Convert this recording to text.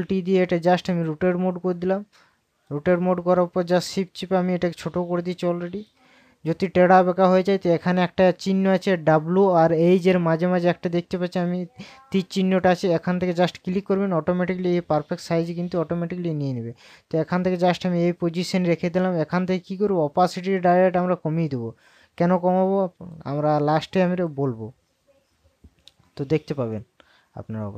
টি দিয়ে এটা জাস্ট আমি রোটেট মোড করে দিলাম। রোটেট মোড করার পর জাস্ট শিফট চিপে আমি এটাকে ছোটো করে দিচ্ছি অলরেডি। যদি টেढ़ा বেঁকা হয়ে যায় তো এখানে একটা চিহ্ন আছে ডাব্লু আর এইজের মাঝে মাঝে একটা দেখতে পাচ্ছি আমি তীর চিহ্নটা আছে, এখান থেকে জাস্ট ক্লিক করবেন, অটোমেটিকলি এই পারফেক্ট সাইজ কিন্তু অটোমেটিকলি নিয়ে নেবে। তো এখান থেকে জাস্ট আমি এই পজিশন রেখে দিলাম। এখান থেকে কী করবো, অপাসিটি ডাইরেক্ট আমরা কমিয়ে দেবো। কেন কমাবো আমরা লাস্টে আমি বলবো, তো দেখতে পাবেন আপনারা।